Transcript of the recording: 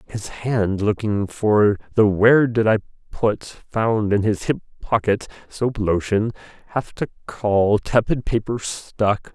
his hand looking for the "where did I put" found in his hip pocket soap lotion, have to call tepid paper stuck